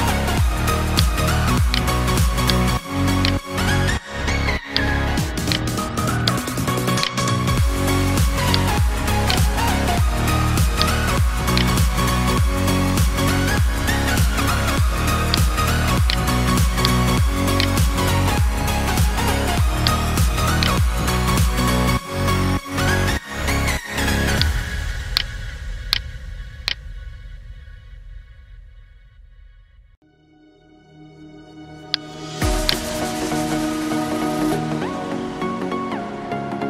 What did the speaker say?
(no speech)